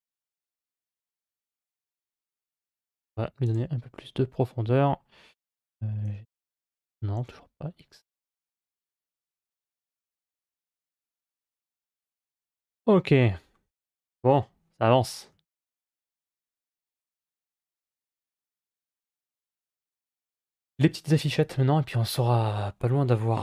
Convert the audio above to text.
On va lui donner un peu plus de profondeur. Non, toujours pas X. OK. Bon, ça avance. Les petites affichettes maintenant et puis on sera pas loin d'avoir